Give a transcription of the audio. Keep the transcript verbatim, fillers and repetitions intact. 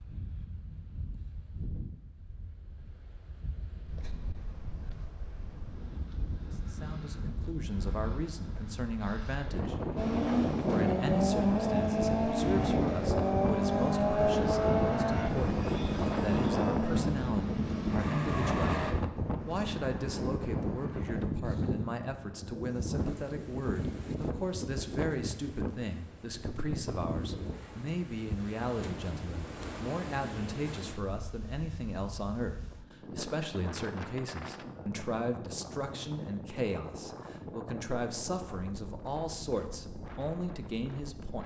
Sound as conclusions of our reason concerning our advantage. For in any circumstances it preserves for us what is most precious and most important, that is, our personality, our individuality. Why should I dislocate the work of your department in my efforts to win a sympathetic word? Of course this very stupid thing, this caprice of ours, may be in reality, gentlemen, more advantageous for us than anything else on earth, especially in certain cases. Contrive destruction and chaos, will contrive sufferings of all sorts, only to gain his point.